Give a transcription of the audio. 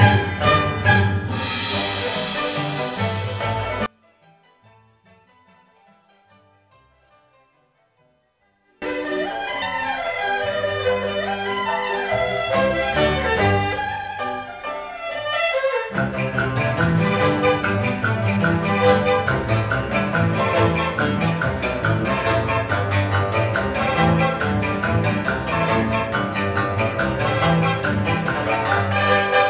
(no speech)